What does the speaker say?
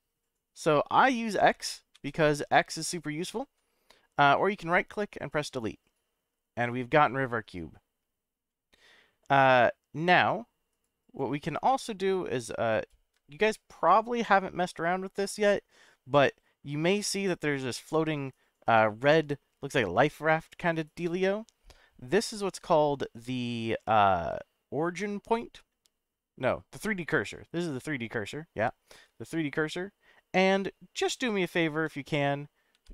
So I use X because X is super useful. Or you can right-click and press delete. And we've gotten rid of our cube. Now, what we can also do is, you guys probably haven't messed around with this yet, but you may see that there's this floating red, looks like a life raft kind of dealio. This is what's called the origin point. No, the 3D cursor. This is the 3D cursor. Yeah, the 3D cursor. And just do me a favor if you can.